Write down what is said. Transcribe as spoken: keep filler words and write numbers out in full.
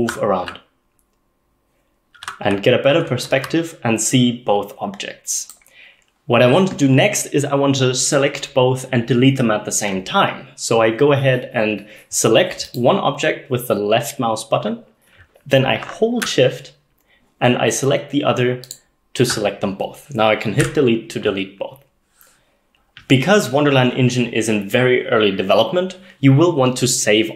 move around and get a better perspective and see both objects. What I want to do next is I want to select both and delete them at the same time. So I go ahead and select one object with the left mouse button, then I hold Shift and I select the other to select them both. Now I can hit delete to delete both. Because Wonderland Engine is in very early development, you will want to save